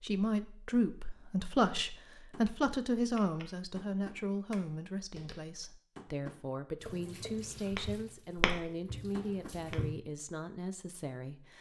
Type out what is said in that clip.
She might droop and flush and flutter to his arms as to her natural home and resting place. Therefore, between two stations and where an intermediate battery is not necessary,